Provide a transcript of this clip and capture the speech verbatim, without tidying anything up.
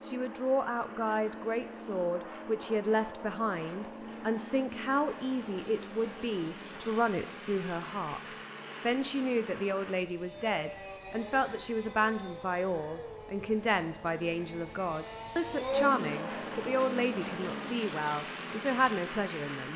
She would draw out Guy's great sword, which he had left behind, and think how easy it would be to run it through her heart. Then she knew that the old lady was dead, and felt that she was abandoned by all, and condemned by the angel of God. This looked charming, but the old lady could not see well, and so had no pleasure in them.